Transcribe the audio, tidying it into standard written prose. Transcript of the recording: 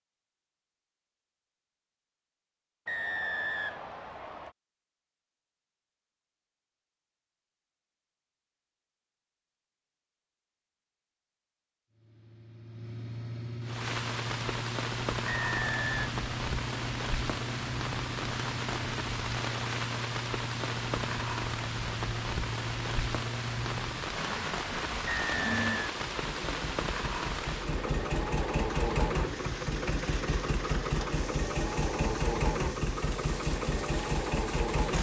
(no speech)